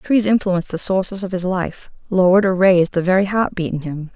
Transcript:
Trees influenced the sources of his life, lowered or raised the very heartbeat in him.